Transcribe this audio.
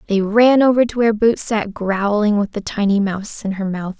They ran over to where Boots sat growling with the tiny mouse in her mouth.